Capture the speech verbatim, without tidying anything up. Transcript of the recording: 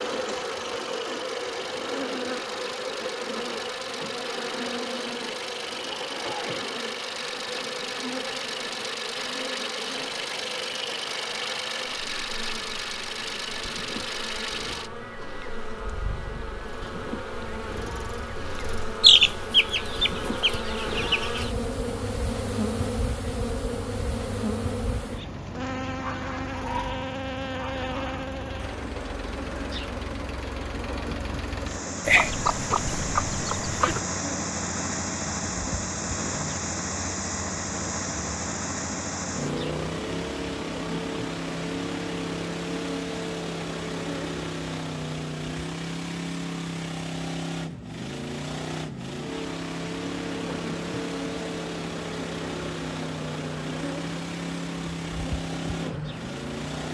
(no speech)